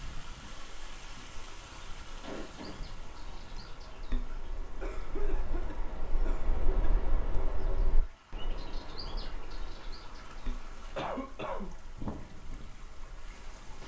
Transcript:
(no speech)